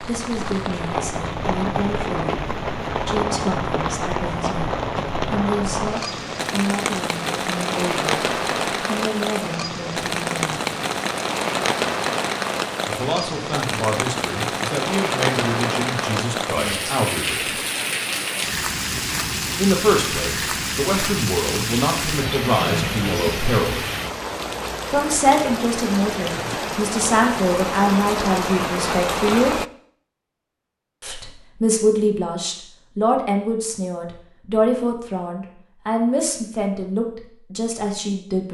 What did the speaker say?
This was Good Morning Song by Barry Fuller, James Hawkins, that was me, and the assault and Madeline and the Lady, and the Reverend The colossal fact of our history is that we have made the religion of Jesus Christ our religion. In the first place, the Western world will not permit the rise of the yellow heroism. From self-interested motive, Mr. Sanford and I might have great respect for you. Miss Woodley blushed, Lord Elmwood sneered, Dorriforth frowned, and Miss Fenton looked just as she did